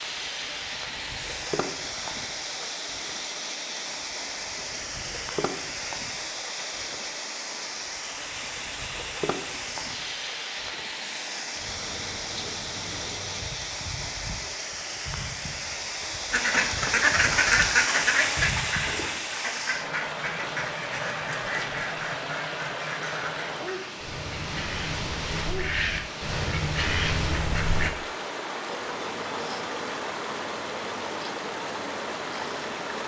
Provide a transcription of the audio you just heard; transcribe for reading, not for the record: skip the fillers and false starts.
(no speech)